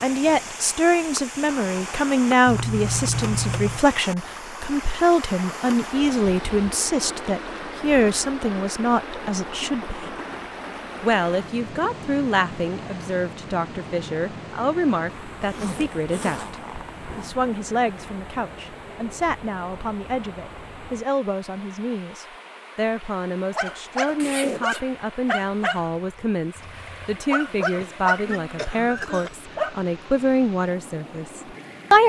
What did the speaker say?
and yet stirrings of memory, coming now to the assistance of reflection, compelled him uneasily to insist that here something was not as it should be. "Well, if you've got through laughing," observed Dr. Fisher, "I'll remark that the secret is out." He swung his legs from the couch, and sat now upon the edge of it, his elbows on his knees. Thereupon a most extraordinary hopping up and down the hall was commenced, the two figures bobbing like a pair of corks on a quivering water surface. "Fire